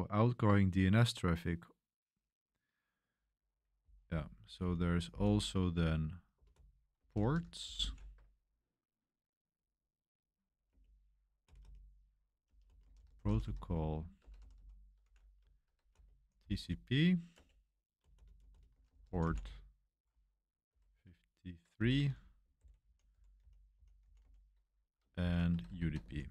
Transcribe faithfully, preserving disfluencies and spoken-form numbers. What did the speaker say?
outgoing D N S traffic. Yeah, so there's also then ports. Protocol T C P port fifty-three and U D P.